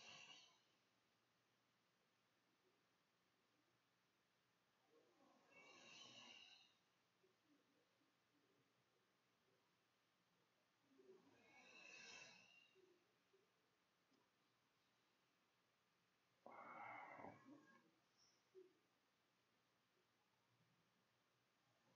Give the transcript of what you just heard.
(no speech)